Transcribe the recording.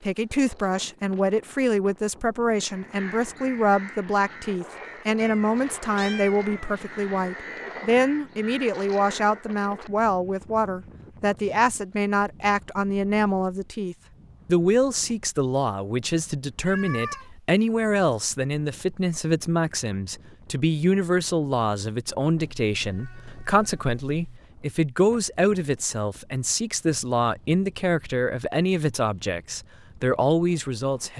Take a toothbrush and wet it freely with this preparation and briskly rub the black teeth, and in a moment's time they will be perfectly white. Then immediately wash out the mouth well with water, that the acid may not act on the enamel of the teeth. The will seeks the law which is to determine it anywhere else than in the fitness of its maxims to be universal laws of its own dictation. Consequently, if it goes out of itself and seeks this law in the character of any of its objects, there always results